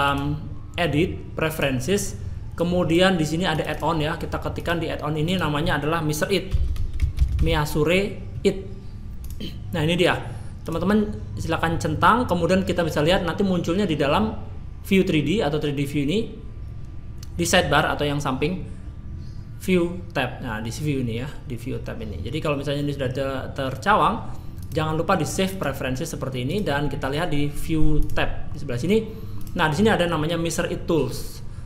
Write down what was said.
edit, preferences, kemudian di sini ada add-on ya. Kita ketikkan di add-on ini namanya adalah Mr. It, Miyasure It. Nah ini dia, teman-teman silakan centang, kemudian kita bisa lihat nanti munculnya di dalam view 3D atau 3D view ini di sidebar atau yang samping view tab. Nah di view ini ya, di view tab ini. Jadi kalau misalnya ini sudah tercawang, jangan lupa di save preferences seperti ini dan kita lihat di view tab di sebelah sini. Nah di sini ada namanya Mr. It Tools.